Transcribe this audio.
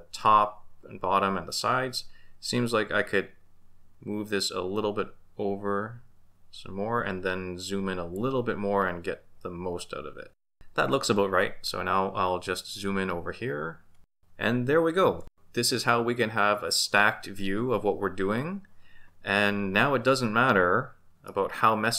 top and bottom and the sides. Seems like I could move this a little bit over some more and then zoom in a little bit more and get the most out of it. That looks about right. So now I'll just zoom in over here. And there we go. This is how we can have a stacked view of what we're doing. And now it doesn't matter about how messy